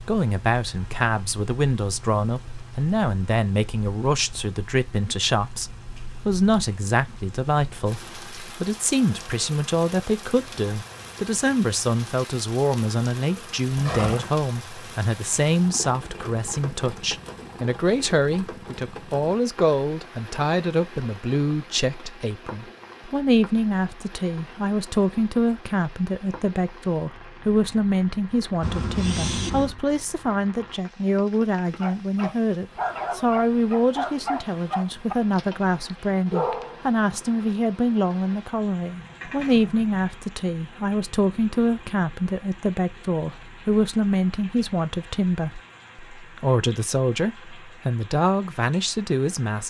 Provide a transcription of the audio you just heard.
going about in cabs with the windows drawn up, and now and then making a rush through the drip into shops, was not exactly delightful, but it seemed pretty much all that they could do. The December sun felt as warm as on a late June day at home, and had the same soft caressing touch. In a great hurry, he took all his gold and tied it up in the blue checked apron. One evening after tea, I was talking to a carpenter at the back door, who was lamenting his want of timber. I was pleased to find that Jack knew a good argument when he heard it, so I rewarded his intelligence with another glass of brandy, and asked him if he had been long in the colliery. One evening after tea, I was talking to a carpenter at the back door, who was lamenting his want of timber, ordered the soldier, and the dog vanished to do his master's